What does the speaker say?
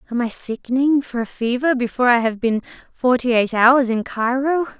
Am I sickening for a fever before I have been 48 hours in Cairo?